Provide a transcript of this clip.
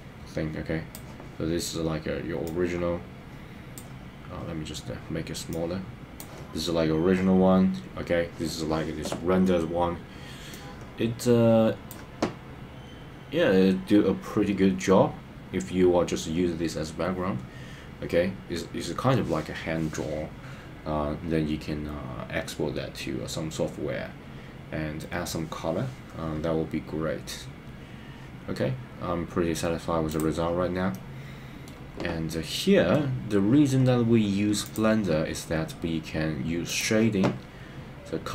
thing. Okay, so this is like your original. Let me just make it smaller. This is like original one. Okay, this is like this rendered one. It do a pretty good job if you are just use this as background. Okay, it's kind of like a hand draw. Then you can export that to some software and add some color. That will be great. Okay, I'm pretty satisfied with the result right now. And here, the reason that we use Blender is that we can use shading. So